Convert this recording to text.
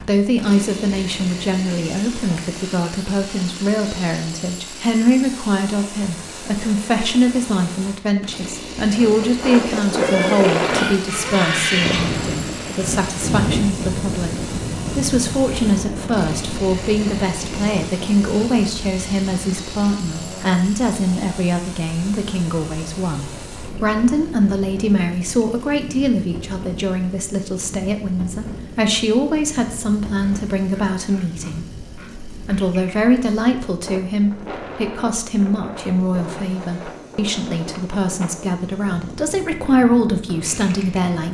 Though the eyes of the nation were generally opened with regard to Perkin's real parentage, Henry required of him a confession of his life and adventures, and he ordered the account of the whole to be dispersed soon after, for the satisfaction of the public. This was fortunate at first, for being the best player, the king always chose him as his partner, and as in every other game, the king always won. Brandon and the Lady Mary saw a great deal of each other during this little stay at Windsor, as she always had some plan to bring about a meeting, and although very delightful to him, it cost him much in royal favour. Patiently to the persons gathered around, "Does it require all of you standing there like